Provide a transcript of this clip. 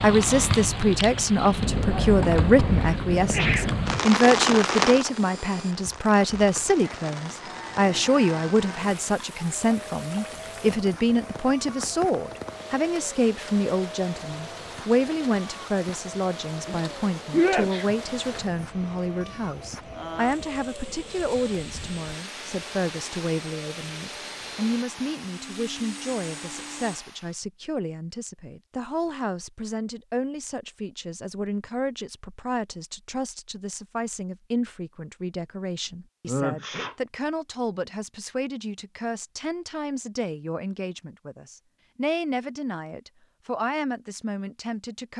I resist this pretext and offer to procure their written acquiescence, in virtue of the date of my patent as prior to their silly clones. I assure you I would have had such a consent from them, if it had been at the point of a sword. Having escaped from the old gentleman, Waverley went to Fergus's lodgings by appointment to await his return from Holyrood House. I am to have a particular audience tomorrow, said Fergus to Waverley overnight, and you must meet me to wish me joy of the success which I securely anticipate. The whole house presented only such features as would encourage its proprietors to trust to the sufficing of infrequent redecoration. He said that Colonel Talbot has persuaded you to curse 10 times a day your engagement with us. Nay, never deny it, for I am at this moment tempted to curse